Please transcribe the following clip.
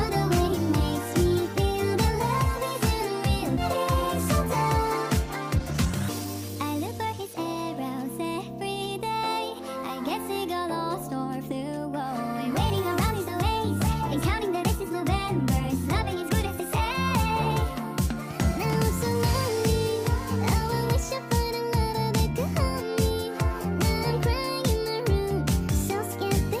(no speech)